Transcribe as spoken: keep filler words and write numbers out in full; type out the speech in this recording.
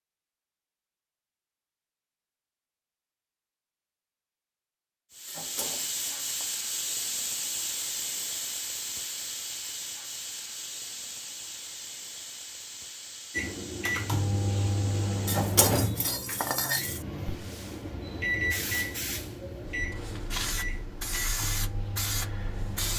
(no speech)